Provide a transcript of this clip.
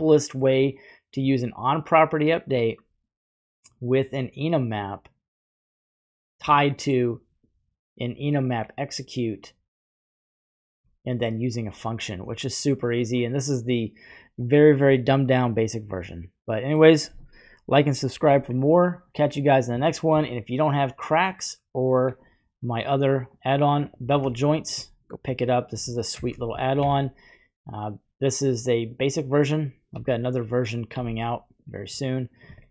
simplest way to use an on-property update with an enum map tied to an enum map execute, and then using a function, which is super easy. And this is the very, very dumbed down basic version. But anyways, like and subscribe for more. Catch you guys in the next one. And if you don't have Cracks or my other add-on, Bevel Joints, go pick it up. This is a sweet little add-on. This is a basic version. I've got another version coming out very soon.